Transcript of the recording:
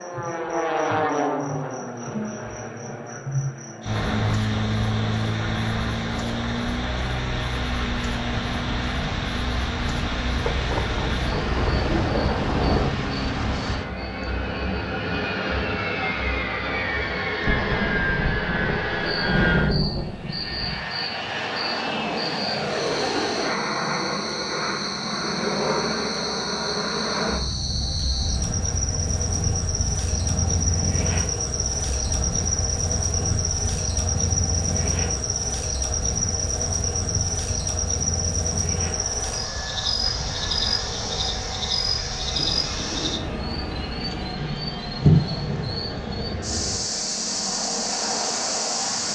(no speech)